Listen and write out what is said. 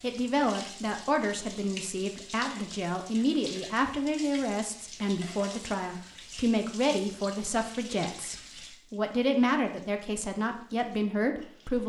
It developed that orders had been received at the jail immediately after the arrests and before the trial to make ready for the suffragettes. What did it matter that their case had not yet been heard?